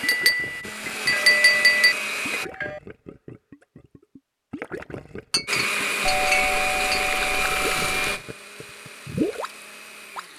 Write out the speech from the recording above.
(no speech)